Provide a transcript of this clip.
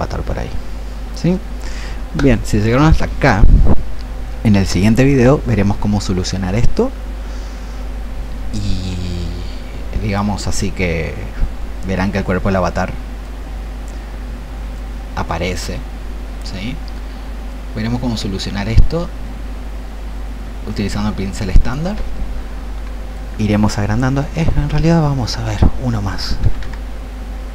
va a estar por ahí, ¿sí? Bien, si llegaron hasta acá, en el siguiente video veremos cómo solucionar esto. Y digamos así que verán que el cuerpo del avatar aparece, ¿sí? Veremos cómo solucionar esto utilizando el pincel estándar. Iremos agrandando. En realidad vamos a ver uno más.